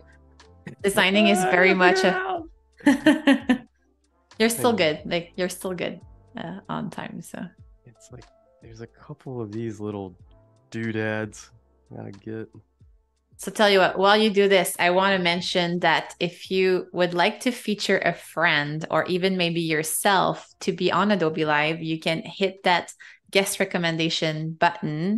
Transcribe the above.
Designing is very much you're still good. Like you're still good on time. So it's like there's a couple of these little doodads I get. So tell you what, while you do this, I want to mention that if you would like to feature a friend or even maybe yourself to be on Adobe Live, you can hit that guest recommendation button